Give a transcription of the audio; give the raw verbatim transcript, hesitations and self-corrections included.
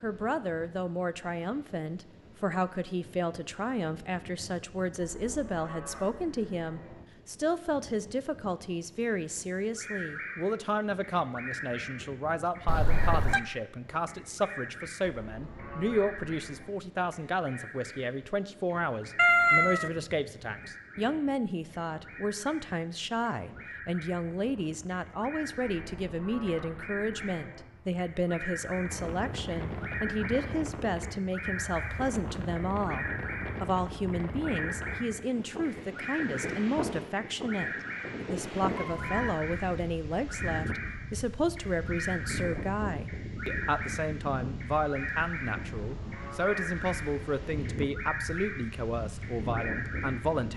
Her brother, though more triumphant, for how could he fail to triumph after such words as Isabel had spoken to him, still felt his difficulties very seriously. Will the time never come when this nation shall rise up higher than partisanship and cast its suffrage for sober men? New York produces forty thousand gallons of whiskey every twenty-four hours, and the most of it escapes the tax. Young men, he thought, were sometimes shy, and young ladies not always ready to give immediate encouragement. They had been of his own selection, and he did his best to make himself pleasant to them all. Of all human beings, he is in truth the kindest and most affectionate. This block of a fellow without any legs left is supposed to represent Sir Guy. At the same time, violent and natural, so it is impossible for a thing to be absolutely coerced or violent and voluntary.